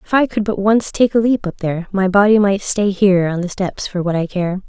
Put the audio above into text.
If I could but once take a leap up there, my body might stay here on the steps for what I care.